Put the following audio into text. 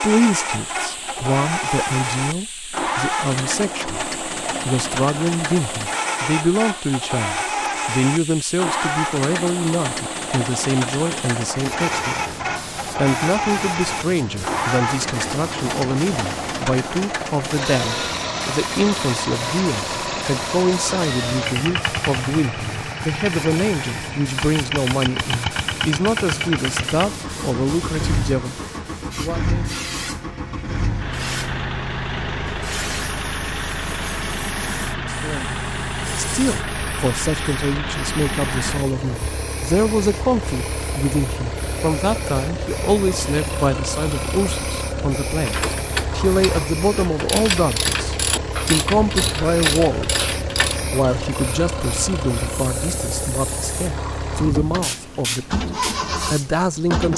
Two instincts. One, the ideal, the other sexual. The struggling being. They belong to each other. They knew themselves to be forever united in the same joy and the same ecstasy. And nothing could be stranger than this construction of an idyll by two of the damned. The infancy of Dia had coincided with the youth of Gwynplaine. The head of an angel, which brings no money in, is not as good as that of a lucrative devil. Still, for such contradictions make up the soul of man, there was a conflict within him. From that time, he always slept by the side of Ursus on the planet. He lay at the bottom of all darkness, encompassed by a wall, while he could just perceive in the far distance above his head, through the mouth of the pit, a dazzling